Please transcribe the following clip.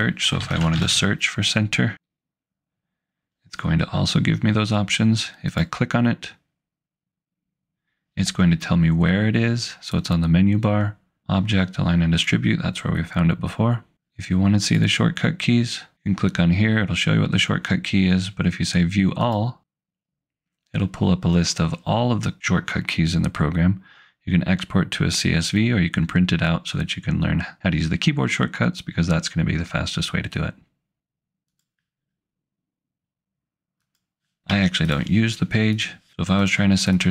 search. So if I wanted to search for center, it's going to also give me those options. If I click on it, it's going to tell me where it is. So it's on the menu bar, object, align and distribute. That's where we found it before. If you want to see the shortcut keys, you can click on here. It'll show you what the shortcut key is. But if you say view all, it'll pull up a list of all of the shortcut keys in the program. You can export to a CSV, or you can print it out so that you can learn how to use the keyboard shortcuts, because that's going to be the fastest way to do it. I actually don't use the page. So if I was trying to center